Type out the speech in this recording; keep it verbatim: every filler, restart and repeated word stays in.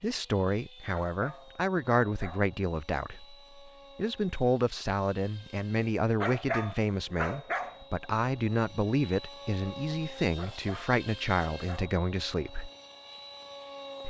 This story, however, I regard with a great deal of doubt. It has been told of Saladin and many other wicked and famous men, but I do not believe it is an easy thing to frighten a child into going to sleep.